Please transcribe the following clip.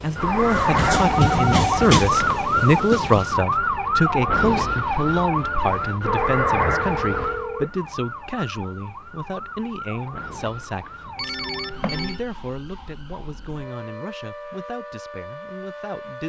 As the war had caught me in its service, Nicholas Rostov took a close and prolonged part in the defense of his country, but did so casually, without any aim at self-sacrifice. And he therefore looked at what was going on in Russia without despair and without